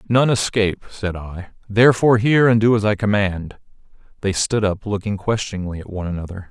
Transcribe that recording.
"None escape," said I. "Therefore hear and do as I command." They stood up, looking questioningly at one another.